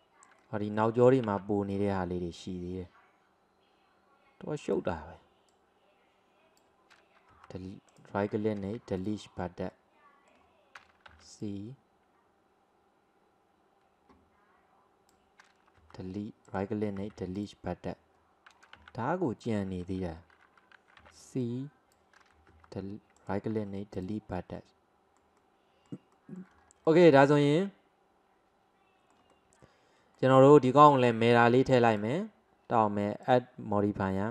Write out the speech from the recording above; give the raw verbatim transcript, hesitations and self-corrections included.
ဟောဒီနောက်ကျောတွေမှာပူနေတဲ့ဟာလေးတွေရှိသေးတယ်တော့ရှုပ်တာပဲ right click နဲ့ delete button C delete right click နဲ့ delete button ဒါကိုကြံနေသေးတာ C right click နဲ့ delete button okay ဒါဆိုရင်ကျွန်တော်တို့ဒီကောင်ကိုလည်း mirror လေးထည့်လိုက်မယ်တောင်းမယ် add modifier